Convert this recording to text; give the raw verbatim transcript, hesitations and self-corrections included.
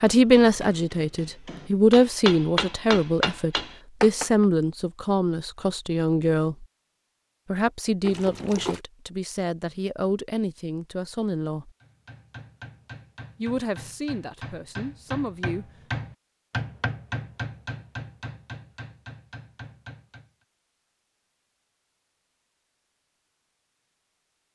Had he been less agitated, he would have seen what a terrible effort this semblance of calmness cost the young girl. Perhaps he did not wish it to be said that he owed anything to a son-in-law. You would have seen that person, some of you.